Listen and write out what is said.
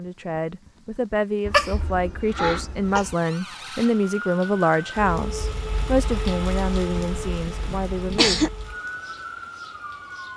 to tread with a bevy of sylph-like creatures in muslin in the music room of a large house, most of whom were now moving in scenes widely removed